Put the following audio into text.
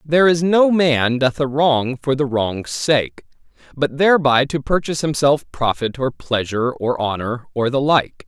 There is no man doth a wrong for the wrong's sake, but thereby to purchase himself profit or pleasure or honor or the like.